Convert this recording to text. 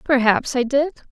Perhaps I did.